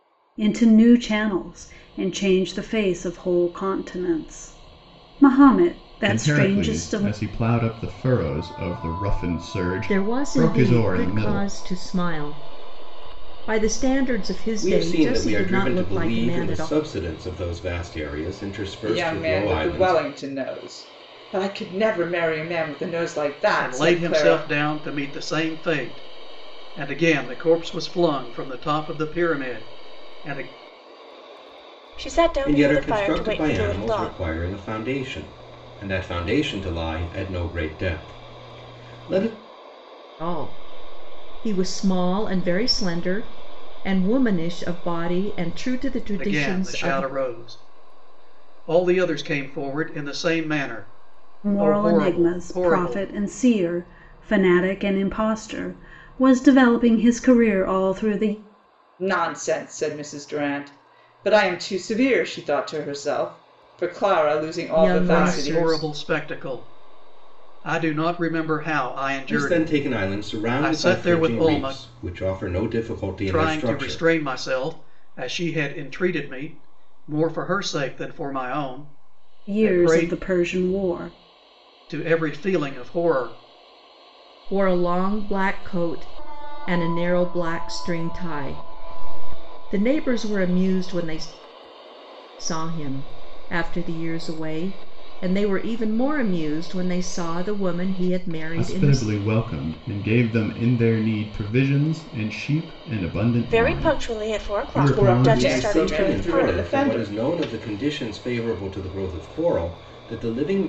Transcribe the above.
into new channels and change the face of whole continents. Muhammad, that strangest of... as he plowed up the furrows of the roughened surge, there was indeed good cause to smile. By the standards of his day, Jesse did not look like a man at all. Subsidence of those vast areas interspersed with low islands. The Wellington nose. But I could never marry a man with a nose like that. And laid himself down to meet the same fate. And again the corpse was flung from the top of the pyramid. And she sat down before the fire to wait for the thought. Requiring a foundation, and that foundation to lie at no great depth. Let it... Oh. He was small and very slender, and womanish of body, and true to the traditions again, the shout arose. All the others came forward in the same manner. Moral enigmas, prophet and seer, fanatic and impostor, was developing his career all through the... Nonsense, said Mrs. Durant. But I am too severe, she thought to herself, for Clara losing all vivacity. Horrible spectacle. I do not remember how I endured it. Then take an island surrounded by sat there with Ulma, which offer no difficulty in their structure. Trying to restrain myself, as she had entreated me, more for her sake than for my own. Years of the Persian War. To every feeling of horror. Wore a long black coat and a narrow black string tie. The neighbors were amused when they saw him after the years away, and they were even more amused when they saw the woman he had married. Hospitably welcomed, and gave them in their need provisions and sheep and abundant Very wine. Punctually at 4 o'clock, the Duchess started to report. What is known of the conditions favorable to the growth of coral, that the living